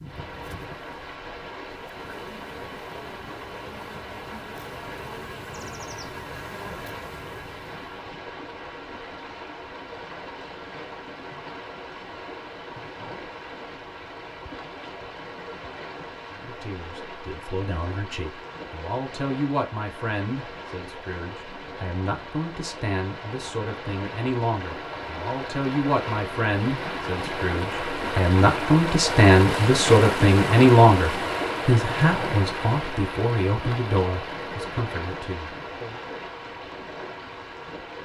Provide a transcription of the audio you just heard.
Tears did flow down her cheek. "Well, I'll tell you what, my friend," said Scrooge. "I am not going to stand this sort of thing any longer." "Well, I'll tell you what, my friend," said Scrooge. "I am not going to stand this sort of thing any longer." His hat was off before he opened the door. He was comforted too.